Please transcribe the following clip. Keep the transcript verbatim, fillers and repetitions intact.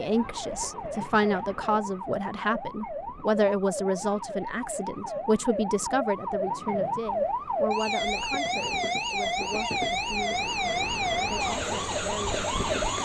anxious to find out the cause of what had happened, whether it was the result of an accident, which would be discovered at the return of day, or whether, on the contrary, it was the work of the community.